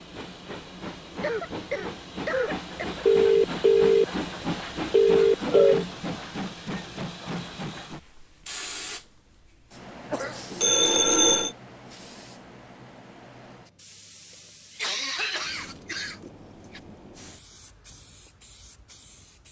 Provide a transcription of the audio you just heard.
(no speech)